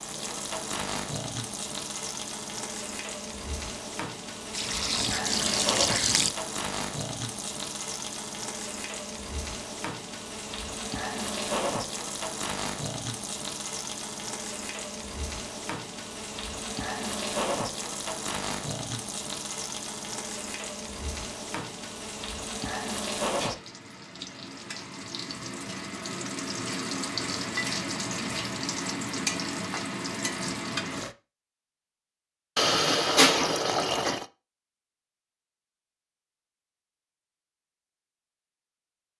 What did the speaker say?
(no speech)